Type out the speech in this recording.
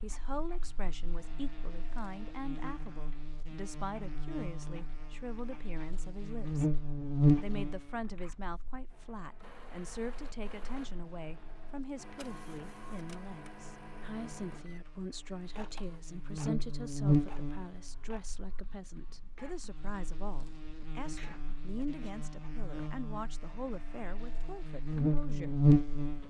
His whole expression was equally kind and affable, despite a curiously shriveled appearance of his lips. They made the front of his mouth quite flat and served to take attention away from his pitifully thin legs. Hyacinthia at once dried her tears and presented herself at the palace dressed like a peasant. To the surprise of all, Esther leaned against a pillar and watched the whole affair with perfect composure.